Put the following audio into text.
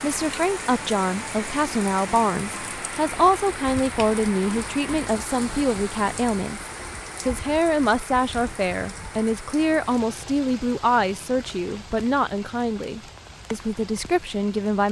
Mr. Frank Upjohn of Castleknow, Barnes, has also kindly forwarded me his treatment of some few of the cat ailments. His hair and mustache are fair, and his clear, almost steely blue eyes search you, but not unkindly. This was the description given by